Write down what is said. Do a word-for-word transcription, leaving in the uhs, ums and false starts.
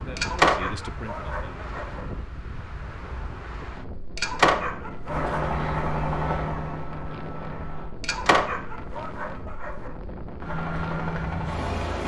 Yeah, just to print anything.